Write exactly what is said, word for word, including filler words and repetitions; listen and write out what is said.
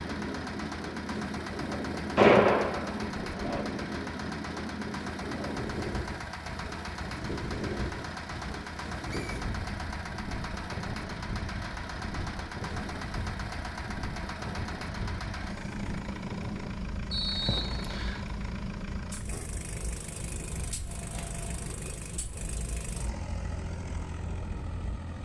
(no speech)